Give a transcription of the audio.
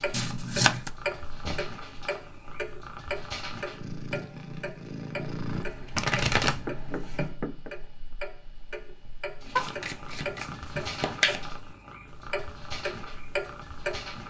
(no speech)